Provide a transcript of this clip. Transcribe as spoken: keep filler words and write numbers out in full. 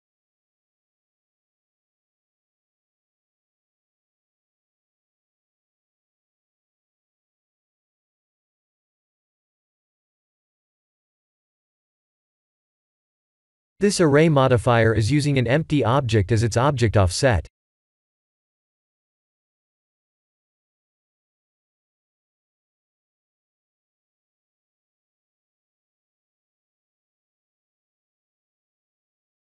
This array modifier is using an empty object as its object offset.